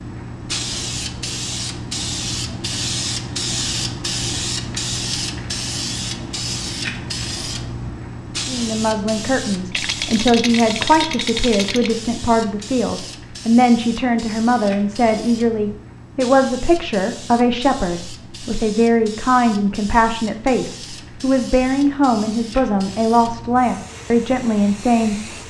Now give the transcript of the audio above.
The muslin curtains until she had quite disappeared to a distant part of the field, and then she turned to her mother and said eagerly, "It was the picture of a shepherd with a very kind and compassionate face, who was bearing home in his bosom a lost lamb, very gently, and saying,